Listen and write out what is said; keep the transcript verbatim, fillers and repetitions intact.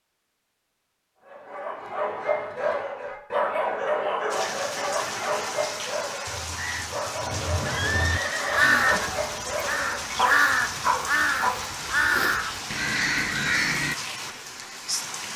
(no speech)